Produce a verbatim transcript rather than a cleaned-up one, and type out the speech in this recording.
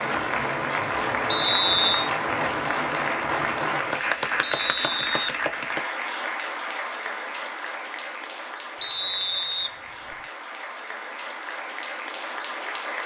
(no speech)